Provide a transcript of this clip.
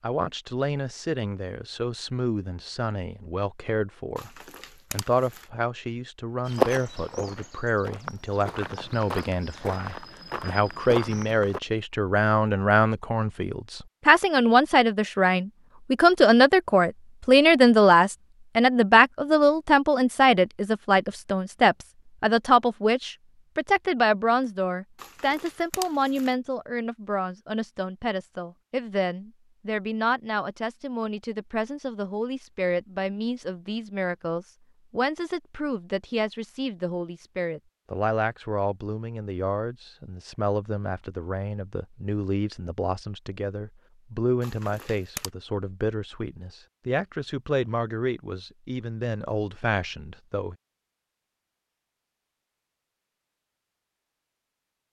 I watched Lena sitting there so smooth and sunny and well cared for, and thought of how she used to run barefoot over the prairie until after the snow began to fly, and how Crazy Mary chased her round and round the cornfields. Passing on one side of the shrine, we come to another court, plainer than the last, and at the back of the little temple inside it is a flight of stone steps, at the top of which, protected by a bronze door, stands a simple monumental urn of bronze on a stone pedestal. If then there be not now a testimony to the presence of the Holy Spirit by means of these miracles, whence is it proved that he has received the Holy Spirit? The lilacs were all blooming in the yards, and the smell of them after the rain of the new leaves and the blossoms together blew into my face with a sort of bitter sweetness. The actress who played Marguerite was even then old-fashioned, though